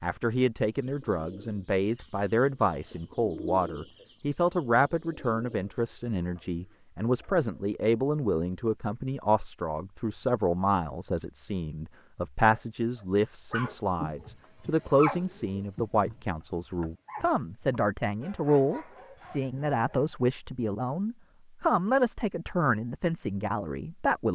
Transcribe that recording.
After he had taken their drugs and bathed by their advice in cold water, he felt a rapid return of interest and energy, and was presently able and willing to accompany Ostrog through several miles, as it seemed, of passages, lifts, and slides, to the closing scene of the White Council's rule. "Come," said D'Artagnan to Raoul, seeing that Athos wished to be alone, "come, let us take a turn in the fencing gallery. That will